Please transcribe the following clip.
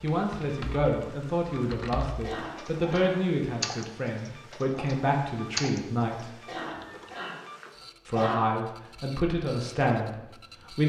He once let it go and thought he would have lost it, but the bird knew it had a good friend, for it came back to the tree at night for a while and put it on a stand.